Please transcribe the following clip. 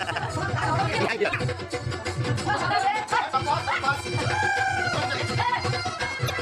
(no speech)